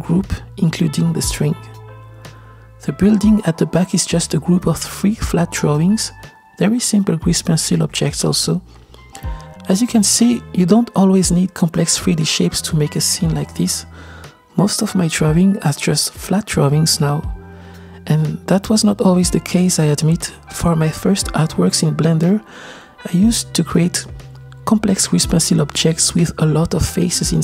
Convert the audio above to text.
group, including the string. The building at the back is just a group of 3 flat drawings, very simple grease pencil objects also. As you can see, you don't always need complex 3D shapes to make a scene like this. Most of my drawing are just flat drawings now. And that was not always the case, I admit. For my first artworks in Blender, I used to create complex grease pencil objects with a lot of faces inside.